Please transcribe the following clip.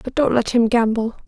but don't let him gamble.